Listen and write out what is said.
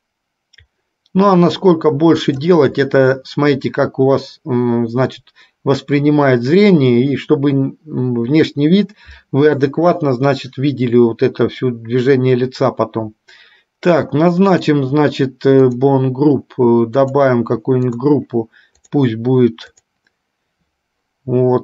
Ну а насколько больше делать, это смотрите, как у вас, значит, воспринимает зрение, и чтобы внешний вид вы адекватно, значит, видели вот это все движение лица потом. Так, назначим, значит, Bone Group, добавим какую-нибудь группу, пусть будет вот